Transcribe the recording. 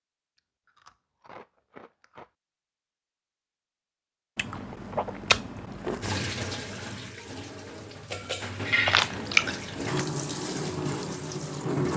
(no speech)